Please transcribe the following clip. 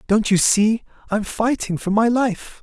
Don't you see? I'm fighting for my life.